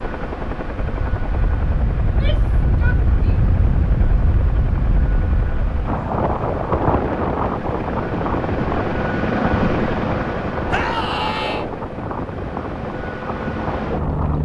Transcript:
(no speech)